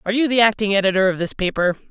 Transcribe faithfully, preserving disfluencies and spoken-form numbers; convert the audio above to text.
Are you the acting editor of this paper?